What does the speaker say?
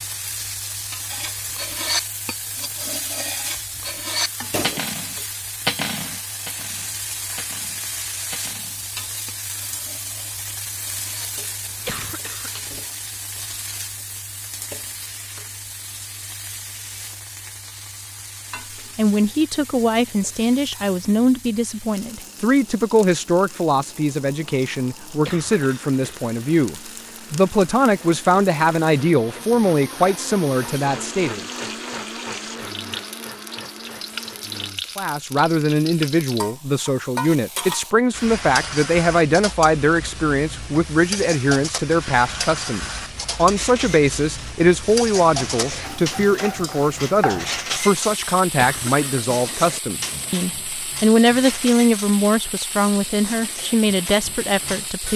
And when he took a wife in Standish, I was known to be disappointed. 3 typical historic philosophies of education were considered from this point of view. The Platonic was found to have an ideal formally quite similar to that stated. Class rather than an individual, the social unit. It springs from the fact that they have identified their experience with rigid adherence to their past customs. On such a basis, it is wholly logical to fear intercourse with others, for such contact might dissolve custom. And whenever the feeling of remorse was strong within her, she made a desperate effort to please